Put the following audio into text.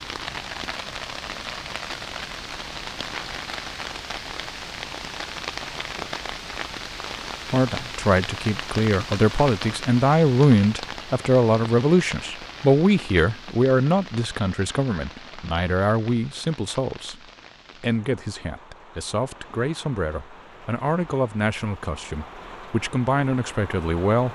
Marta tried to keep clear of their politics and died ruined after a lot of revolutions. But we here, we are not this country's government, neither are we simple souls. And get his hat, a soft grey sombrero, an article of national costume, which combined unexpectedly well